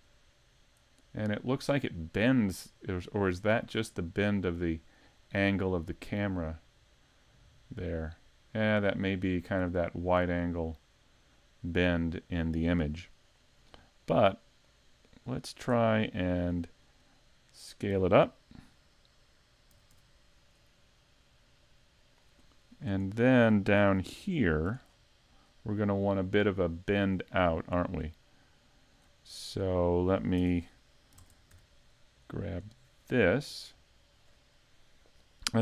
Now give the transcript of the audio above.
And it looks like it bends, or is that just the bend of the angle of the camera there? Yeah, that may be kind of that wide angle bend in the image. But let's try and scale it up. And then down here, we're going to want a bit of a bend out, aren't we? So let me grab this.